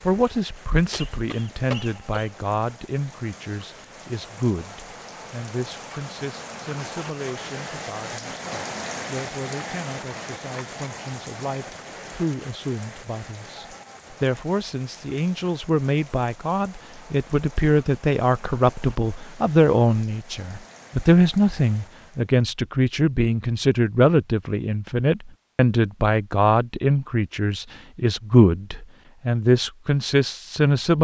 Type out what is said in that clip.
For what is principally intended by God in creatures is good, and this consists in assimilation to God Himself. Therefore they cannot exercise functions of life through assumed bodies. Therefore, since the angels were made by God, it would appear that they are corruptible of their own nature. But there is nothing against a creature being considered relatively infinite. Intended by God in creatures is good, and this consists in assimilation